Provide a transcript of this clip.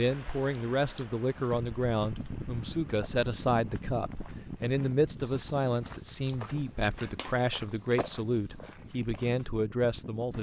Then, pouring the rest of the liquor on the ground, Umsuka set aside the cup, and in the midst of a silence that seemed deep after the crash of the great salute, he began to address the multitude.